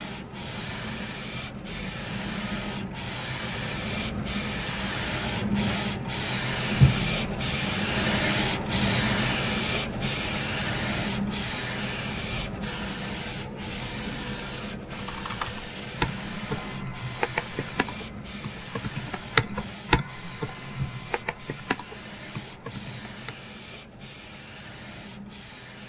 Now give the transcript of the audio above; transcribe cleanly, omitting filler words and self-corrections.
(no speech)